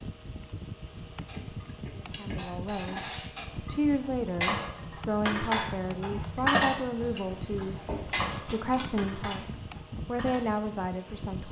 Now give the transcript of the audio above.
although 2 years later growing prosperity brought about the removal to crespin park where they now resided for some